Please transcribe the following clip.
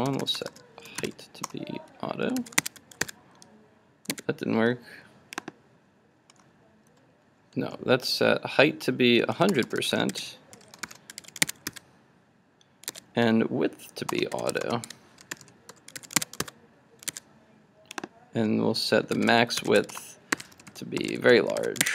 We'll set height to be auto. That didn't work. No, let's set height to be 100% and width to be auto. And we'll set the max width to be very large.